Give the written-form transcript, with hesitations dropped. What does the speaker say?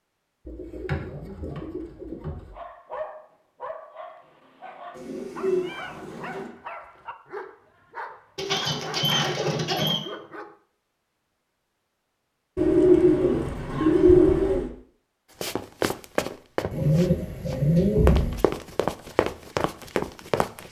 (no speech)